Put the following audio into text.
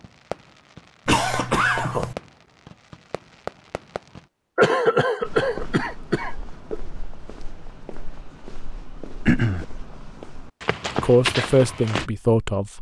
Of course, the first thing to be thought of